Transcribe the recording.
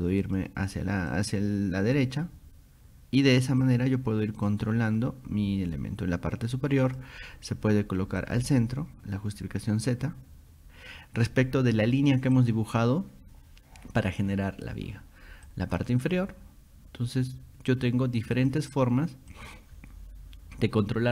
puedo irme hacia la derecha y de esa manera yo puedo ir controlando mi elemento. En la parte superior se puede colocar al centro la justificación Z respecto de la línea que hemos dibujado para generar la viga. La parte inferior, entonces yo tengo diferentes formas de controlar